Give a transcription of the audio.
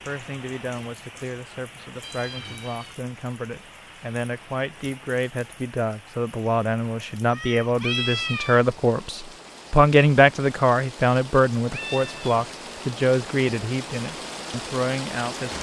First thing to be done was to clear the surface of the fragments of rock that encumbered it, and then a quite deep grave had to be dug so that the wild animals should not be able to disinter the corpse. Upon getting back to the car, he found it burdened with the quartz blocks that Joe's greed had heaped in it, and throwing out this